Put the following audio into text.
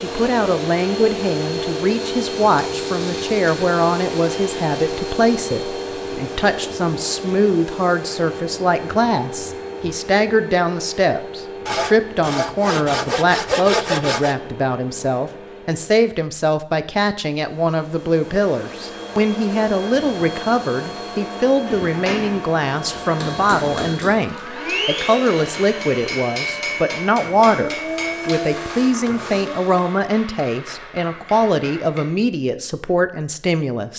He put out a languid hand to reach his watch from the chair whereon it was his habit to place it, and touched some smooth, hard surface like glass. He staggered down the steps, tripped on the corner of the black cloak he had wrapped about himself, and saved himself by catching at one of the blue pillars. When he had a little recovered, he filled the remaining glass from the bottle and drank. A colorless liquid it was, but not water, with a pleasing faint aroma and taste, and a quality of immediate support and stimulus.